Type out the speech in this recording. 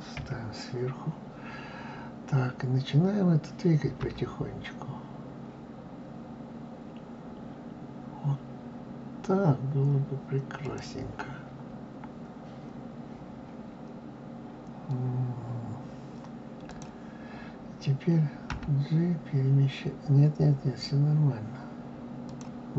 Ставим сверху. Так, и начинаем это двигать потихонечку. Вот так было бы прекрасненько. Теперь G перемещать. Нет, все нормально.